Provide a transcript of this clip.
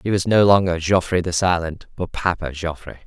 He was no longer Joffrey the Silent, but Papa Joffrey.